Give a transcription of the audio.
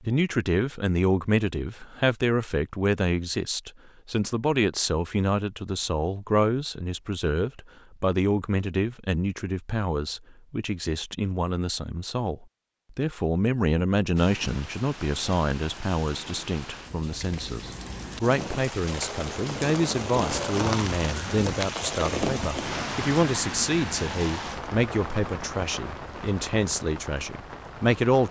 The nutritive and the augmentative have their effect where they exist, since the body itself united to the soul grows and is preserved by the augmentative and nutritive powers which exist in one and the same soul. Therefore, memory and imagination should not be assigned as powers distinct from the senses. A great paper in this country gave his advice to a young man then about to start a paper. "If you want to succeed," said he, "make your paper trashy, intensely trashy. Make it all